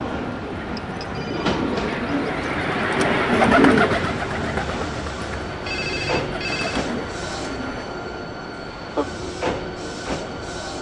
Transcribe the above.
(no speech)